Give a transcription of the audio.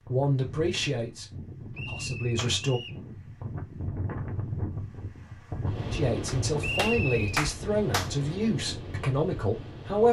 One depreciates, possibly is restored. Until finally it is thrown out of use. Economical, however.